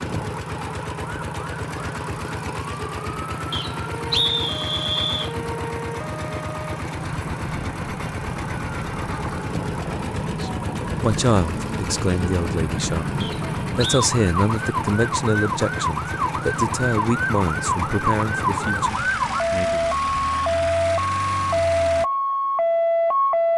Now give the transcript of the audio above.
"My child," exclaimed the old lady sharply, "let us hear none of the conventional objections that deter weak minds from preparing for the future.